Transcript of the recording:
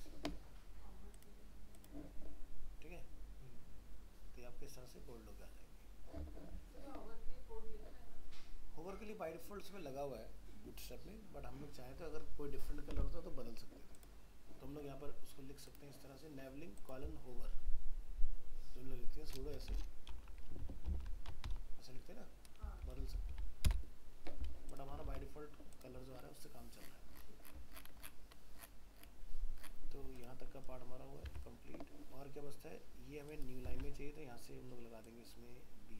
ठीक है, तो आपके इस तरह से गोल्ड लोग आ जाएंगे। होवर के लिए बाय डिफॉल्ट में लगा हुआ है बूटस्ट्रैप में, बट हम लोग चाहें तो अगर कोई डिफरेंट कलर होता तो बदल सकते थे। तो हम लोग यहाँ पर उसको लिख सकते हैं इस तरह से, नेवलिंग कॉलन होवर, जो लोग लिखते हैं सूडो ऐसे लिखते हैं ना, बदल सकते हैं, बट हमारा बाय डिफॉल्ट कलर जो आ रहा है उससे काम चल रहा है। तो यहाँ तक का पार्ट हमारा हुआ है कंप्लीट। और क्या बचता है, ये हमें न्यू लाइन में चाहिए, तो यहाँ से हम लोग लगा देंगे इसमें B